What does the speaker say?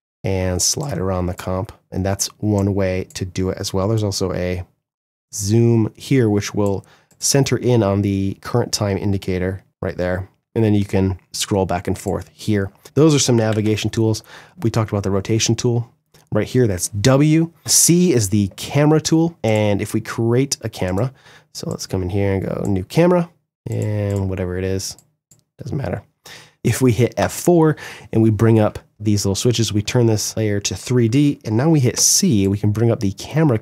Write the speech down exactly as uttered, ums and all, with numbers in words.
and slide around the comp. And that's one way to do it as well. There's also a zoom here, which will center in on the current time indicator right there. And then you can scroll back and forth here. Those are some navigation tools. We talked about the rotation tool right here. That's W. C is the camera tool. And if we create a camera, so let's come in here and go new camera and whatever it is, doesn't matter. If we hit F four and we bring up these little switches, we turn this layer to three D, and now we hit C, we can bring up the camera